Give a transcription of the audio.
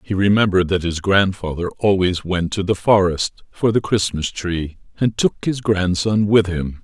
He remembered that his grandfather always went to the forest for the Christmas tree and took his grandson with him.